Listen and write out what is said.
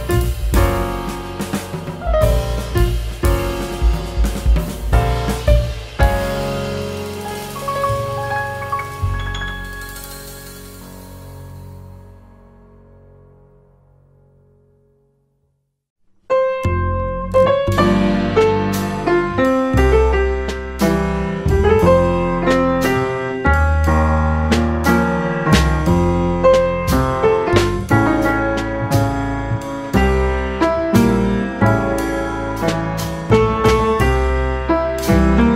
(no speech)